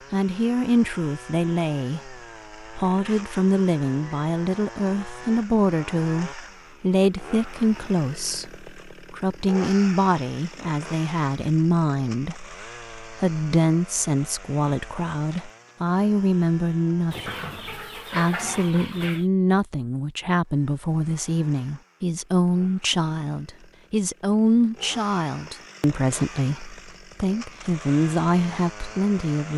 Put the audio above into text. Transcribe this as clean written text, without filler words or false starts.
And here in truth they lay, parted from the living by a little earth and a board or two, laid thick and close, corrupting in body as they had in mind. A dense and squalid crowd. I remember nothing, absolutely nothing which happened before this evening. His own child. And presently, thank heavens, I have plenty of